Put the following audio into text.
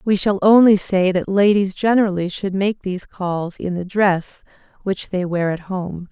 We shall only say that ladies generally should make these calls in the dress which they wear at home.